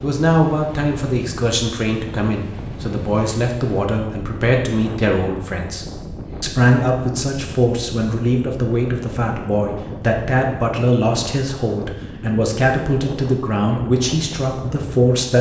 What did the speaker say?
It was now about time for the excursion train to come in, so the boys left the water and prepared to meet their old friends. Dick sprang up with such force when relieved of the weight of the fat boy that Tad Butler lost his hold and was catapulted to the ground, which he struck with a force that